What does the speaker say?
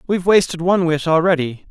We've wasted one wish already.